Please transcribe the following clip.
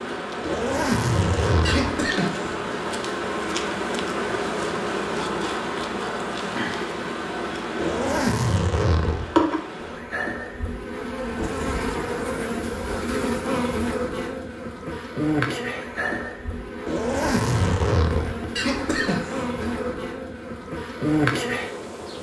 Okay.